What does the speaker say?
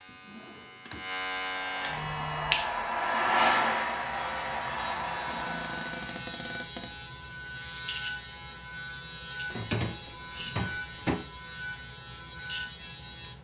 (no speech)